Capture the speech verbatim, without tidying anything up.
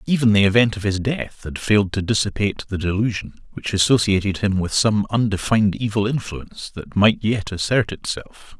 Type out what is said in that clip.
Even the event of his death had failed to dissipate the delusion, which associated him with some undefined evil influence that might yet assert itself.